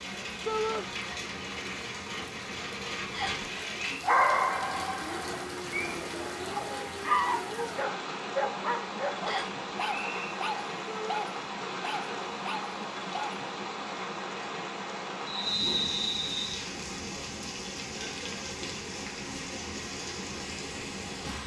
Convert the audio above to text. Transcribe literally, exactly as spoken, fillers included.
(no speech)